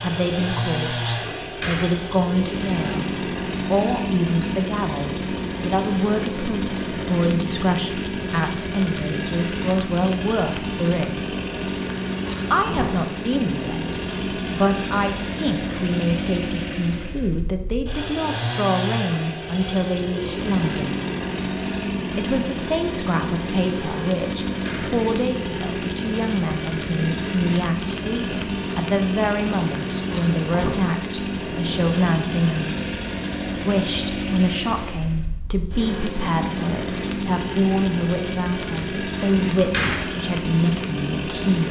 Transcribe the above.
Had they been caught, they would have gone to jail, or even to the gallows, without a word of protest or indiscretion. At any rate, it was well worth the risk. I have not seen them yet, but I think we may safely conclude that they did not draw rein until they reached London. It was the same scrap of paper which, 4 days ago, the two young men obtained in the act of reading, at the very moment when they were attacked by Chauvelin's beneath, wished, when the shock came, to be prepared for it, to have all her wits about her, those wits which had been nicknamed the key